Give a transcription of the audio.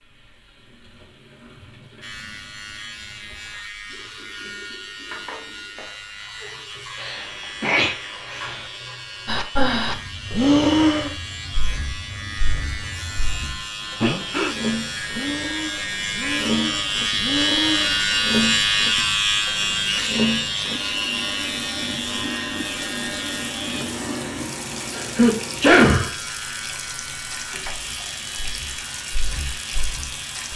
(no speech)